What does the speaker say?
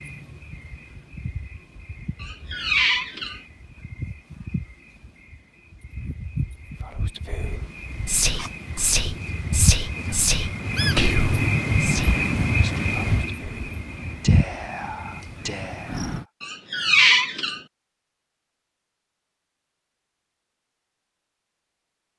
(no speech)